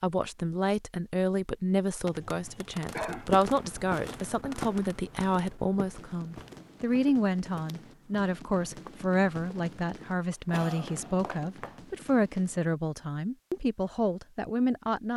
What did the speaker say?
I watched them late and early, but never saw the ghost of a chance. But I was not discouraged, as something told me that the hour had almost come. The reading went on, not of course forever like that harvest melody he spoke of, but for a considerable time. People hold that women ought not